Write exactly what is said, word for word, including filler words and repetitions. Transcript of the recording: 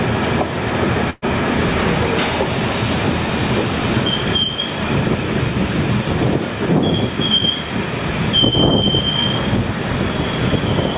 (no speech)